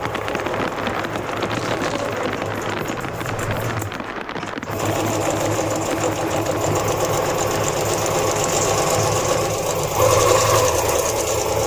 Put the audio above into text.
(no speech)